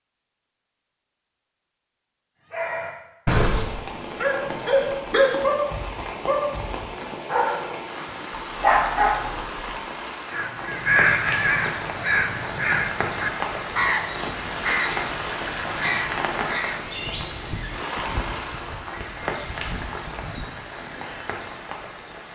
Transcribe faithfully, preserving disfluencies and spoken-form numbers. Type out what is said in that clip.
(no speech)